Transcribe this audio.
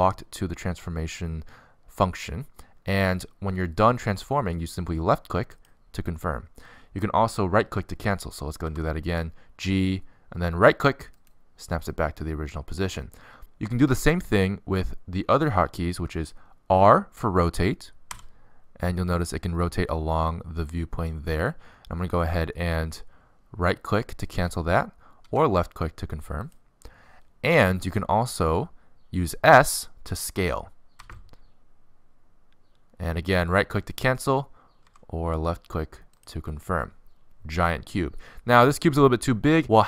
locked to the transformation function. And when you're done transforming, you simply left click to confirm. You can also right click to cancel. So let's go and do that again. G, and then right click, snaps it back to the original position. You can do the same thing with the other hotkeys, which is R for rotate. And you'll notice it can rotate along the view plane there. I'm going to go ahead and right click to cancel that, or left click to confirm. And you can also use S to scale. And again, right click to cancel, or left click to confirm. Giant cube. Now this cube's a little bit too big. Well,